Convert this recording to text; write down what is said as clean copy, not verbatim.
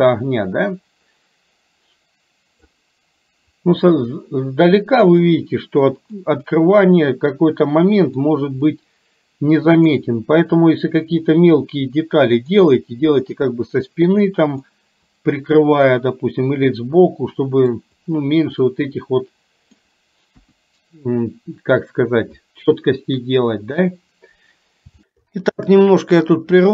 огня, да? Ну, сдалека вы видите, что открывание какой-то момент может быть незаметен. Поэтому, если какие-то мелкие детали делайте как бы со спины, там, прикрывая, допустим, или сбоку, чтобы, ну, меньше вот этих вот, как сказать, четкостей делать, да? Итак, немножко я тут прерву.